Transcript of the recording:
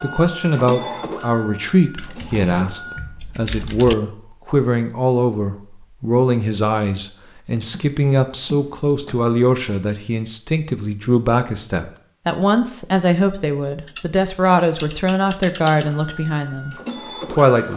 The question about our retreat, he had asked, as it were, quivering all over, rolling his eyes, and skipping up so close to Alyosha that he instinctively drew back a step. At once, as I hoped they would, the desperadoes were thrown off their guard and looked behind them. Twilight